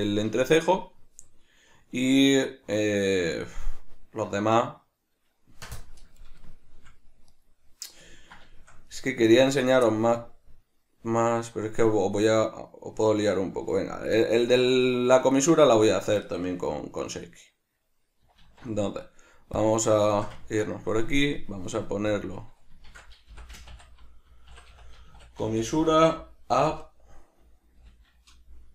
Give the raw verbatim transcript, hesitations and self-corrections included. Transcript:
el entrecejo y eh, los demás. Es que quería enseñaros más, más pero es que os voy a, os puedo liar un poco. Venga, el, el de la comisura la voy a hacer también con, con Seiki. Entonces, vamos a irnos por aquí, vamos a ponerlo comisura a